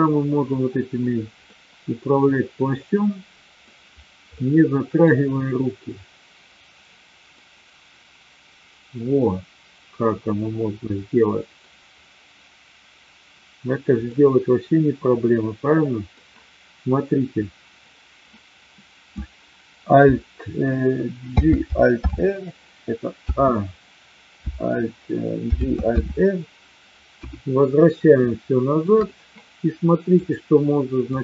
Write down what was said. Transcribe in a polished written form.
мы можем вот этими управлять по осям, не затрагивая руки. Вот как оно можно сделать. Это сделать вообще не проблема, правильно? Смотрите. Alt G Alt R, это A, Alt G Alt R. Возвращаем все назад и смотрите, что можно